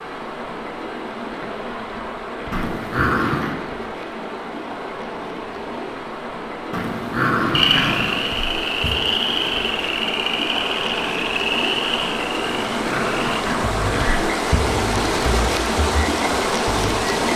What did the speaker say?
(no speech)